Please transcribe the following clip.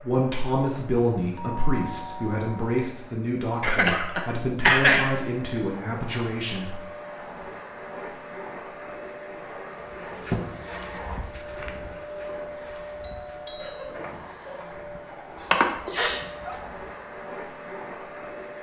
One Thomas Bilney, a priest who had embraced the new doctrine, had been terrified into abjuration.